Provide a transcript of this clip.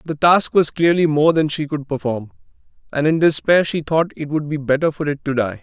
The task was clearly more than she could perform, and in despair she thought it would be better for it to die.